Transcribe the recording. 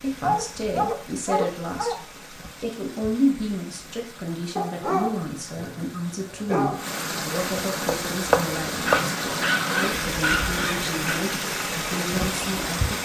"If I stay," he said at last, "it will only be on a strict condition that you answer truly whatever questions I like to ask. I